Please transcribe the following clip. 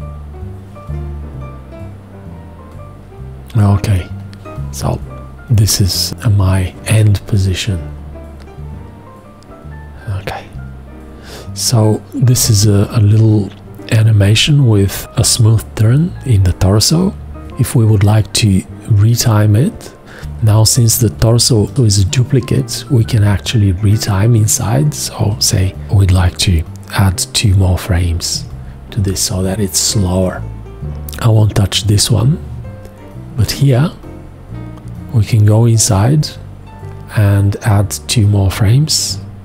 Okay, so this is my end position. Okay, so this is a little animation with a smooth turn in the torso. If we would like to retime it, now since the torso is a duplicate, we can actually retime inside. So say we'd like to add 2 more frames to this so that it's slower. I won't touch this one, but here we can go inside and add 2 more frames.